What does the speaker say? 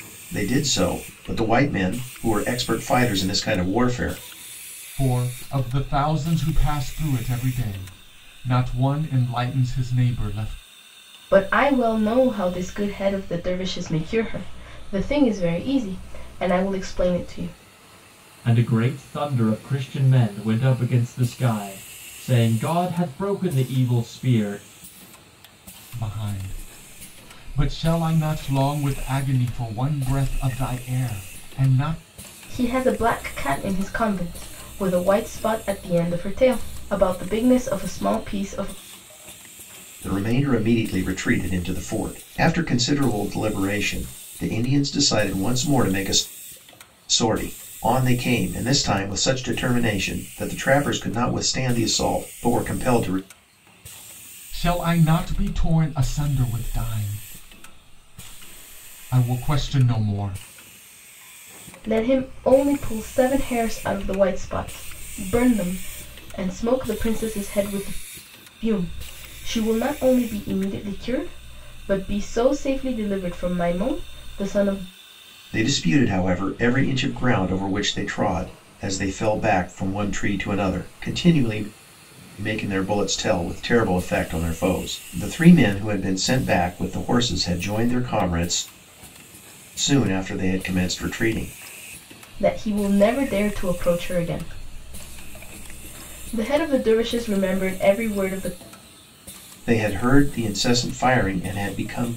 They did so, but the white men, who were expert fighters in this kind of warfare. For of the thousands who pass through it every day, not one enlightens his neighbor left. But I well know how this good head of the dervishes may cure her. The thing is very easy, and I will explain it to you. And a great thunder of Christian men went up against the sky, saying, God hath broken the evil spear. Behind. But shall I not long with agony for one breath of thy air, and not... He has a black cat in his convent, with a white spot at the end of her tail, about the bigness of a small piece of... The remainder immediately retreated into the fort. After considerable deliberation, the Indians decided once more to make a sortie. On they came, and this time with such determination that the trappers could not withstand the assault, but were compelled to... Shall I not be torn asunder with dying? I will question no more. Let him only pull 7 hairs out of the white spots, burn them, and smoke the princess's head with the fume. She will not only be immediately cured, but be so safely delivered from Maimon, the son of... They disputed, however, every inch of ground over which they trod, as they fell back from one tree to another, continually making their bullets tell with terrible effect on their foes. The 3 men who had been sent back with the horses had joined their comrades soon after they had commenced retreating. That he will never dare to approach her again. The head of the dervishes remembered every word of the... They had heard the incessant firing and had become